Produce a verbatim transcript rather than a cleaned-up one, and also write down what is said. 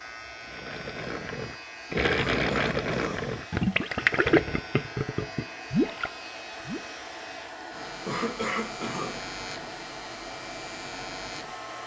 (no speech)